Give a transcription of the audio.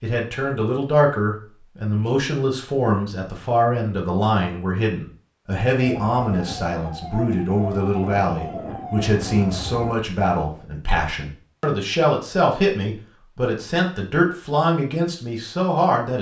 It had turned a little darker, and the motionless forms at the far end of the line were hidden. A heavy, ominous silence brooded over the little valley, which had seen so much battle and passion. The shell itself hit me, but it sent the dirt flying against me so hard that